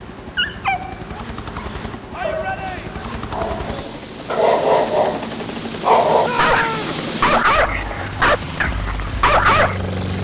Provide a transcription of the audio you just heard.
(no speech)